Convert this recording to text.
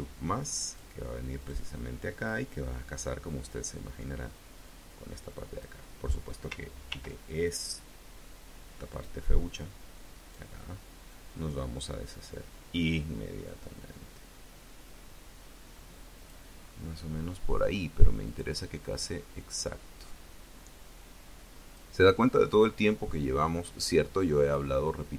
más, que va a venir precisamente acá y que va a casar, como usted se imaginará, con esta parte de acá. Por supuesto que de esta parte feucha acá nos vamos a deshacer inmediatamente. Más o menos por ahí, pero me interesa que case exacto. ¿Se da cuenta de todo el tiempo que llevamos? Cierto, yo he hablado repitiendo